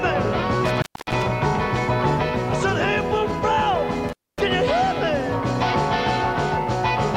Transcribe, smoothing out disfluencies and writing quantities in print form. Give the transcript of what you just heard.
(no speech)